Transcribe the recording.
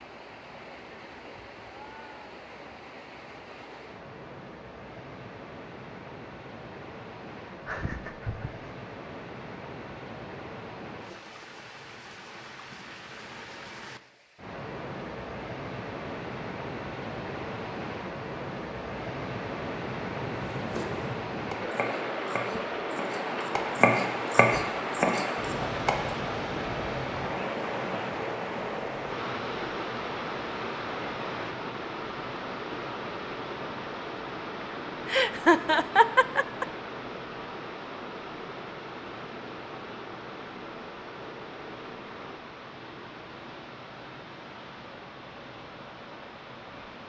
(no speech)